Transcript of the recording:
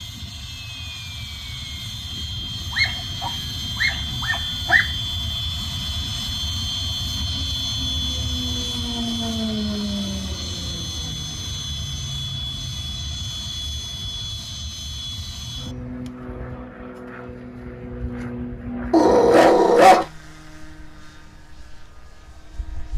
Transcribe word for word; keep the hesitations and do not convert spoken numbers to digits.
(no speech)